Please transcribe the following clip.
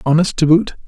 Honest to boot?